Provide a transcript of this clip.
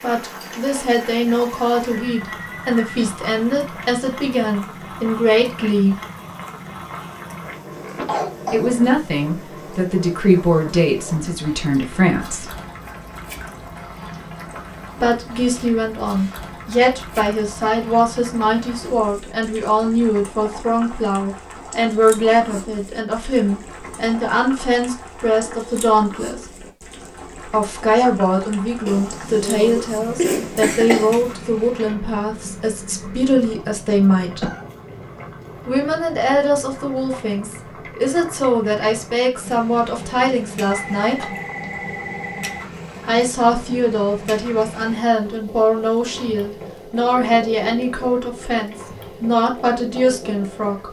But this had they no call to heed, and the feast ended as it began, in great glee. It was nothing that the decree bore date since his return to France. But Gisli went on. Yet by his side was his mighty sword, and we all knew it for Throngplow, and were glad of it and of him, and the unfenced breast of the dauntless. Of Geirbold and Wiglund the tale tells that they rode the woodland paths as speedily as they might. Women and elders of the Wolfings, is it so that I spake somewhat of tidings last night? I saw Theodulf that he was unhelmed and bore no shield, nor had he any coat of fence, naught but a deerskin frock.